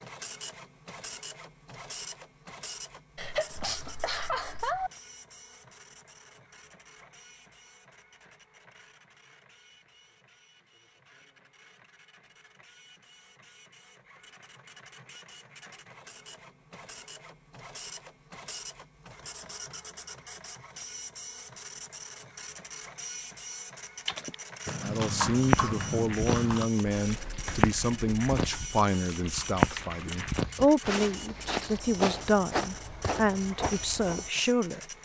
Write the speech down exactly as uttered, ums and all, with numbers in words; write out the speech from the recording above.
Battle seemed to the forlorn young man to be something much finer than stout fighting. All believed that he was dying, and if so, surely